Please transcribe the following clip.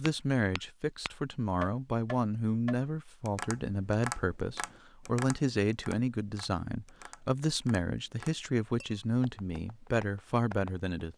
This marriage fixed for tomorrow by one who never faltered in a bad purpose, or lent his aid to any good design, of this marriage, the history of which is known to me better, far better than it is